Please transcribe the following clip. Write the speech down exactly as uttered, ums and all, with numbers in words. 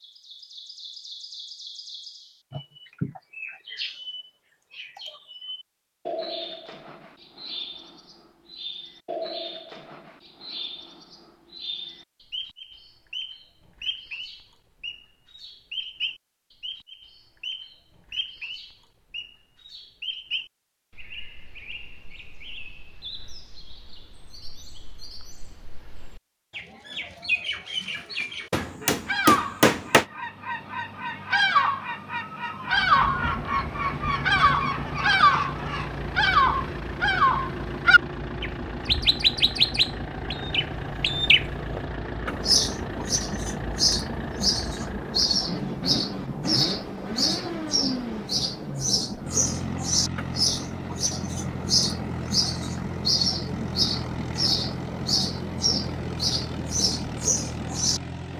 (no speech)